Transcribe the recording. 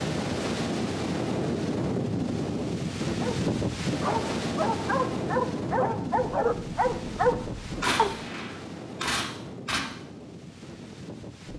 (no speech)